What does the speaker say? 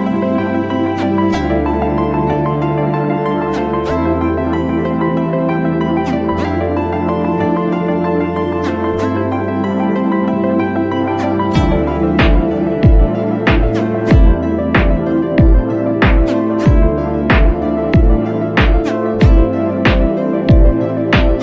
(no speech)